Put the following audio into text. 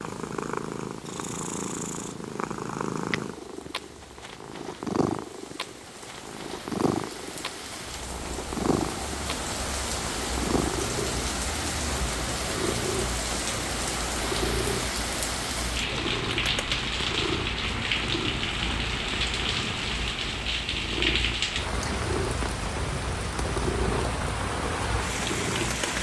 (no speech)